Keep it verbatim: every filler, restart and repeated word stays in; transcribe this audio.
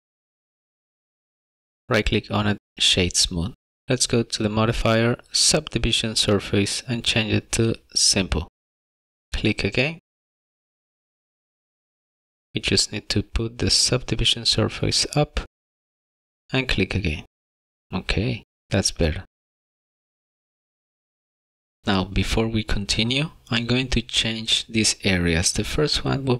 Right click on it, shade smooth. Let's go to the modifier, subdivision surface, and change it to simple. Click again. We just need to put the subdivision surface up and click again. Okay, that's better. Now, before we continue, I'm going to change these areas. The first one will